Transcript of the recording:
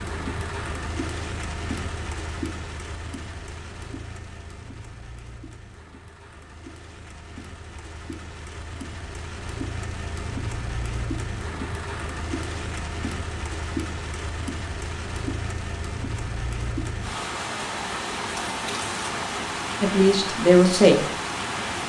At least they were safe.